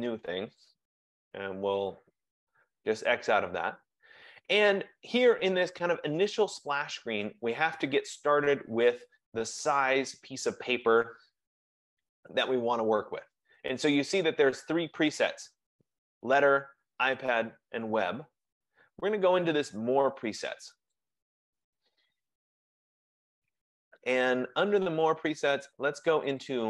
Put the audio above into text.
new thing. And we'll just X out of that. And here in this kind of initial splash screen, we have to get started with the size piece of paper that we want to work with. And so you see that there's 3 presets: letter, iPad, and web. We're going to go into this more presets. And under the more presets, let's go into